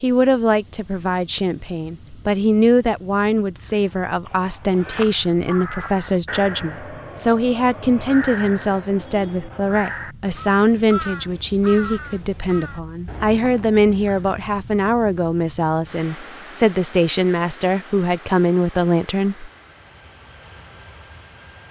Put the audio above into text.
He would have liked to provide champagne, but he knew that wine would savor of ostentation in the professor's judgment, so he had contented himself instead with claret, a sound vintage which he knew he could depend upon. "I heard them in here about half an hour ago, Miss Allison," said the station master, who had come in with a lantern.